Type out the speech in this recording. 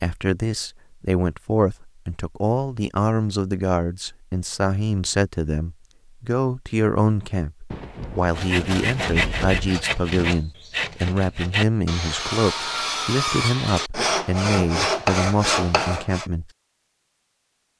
After this they went forth and took all the arms of the guards, and Sahim said to them, "Go to your own camp," while he re-entered Ajib's pavilion, and wrapping him in his cloak, lifted him up and made for the Moslem encampment.